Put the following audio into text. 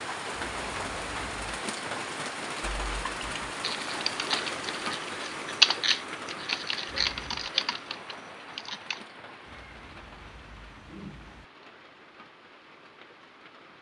(no speech)